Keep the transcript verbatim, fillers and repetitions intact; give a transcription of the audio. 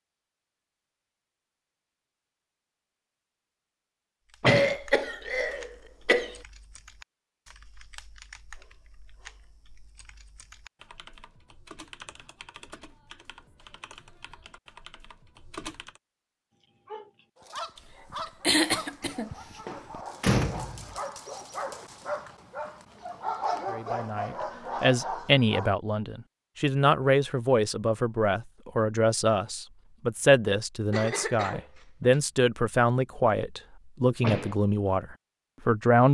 By night, as any about London. She did not raise her voice above her breath or address us, but said this to the night sky, then stood profoundly quiet, looking at the gloomy water. For drowned